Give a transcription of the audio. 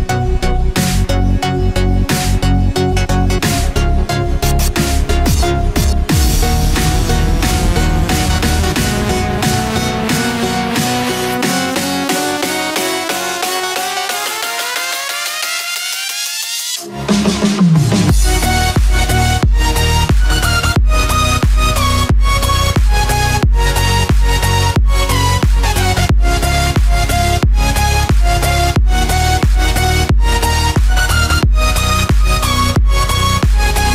(no speech)